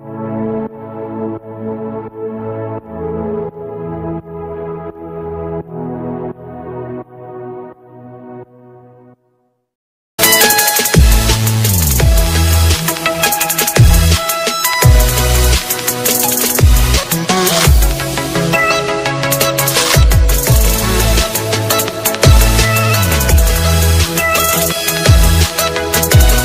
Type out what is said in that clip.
(no speech)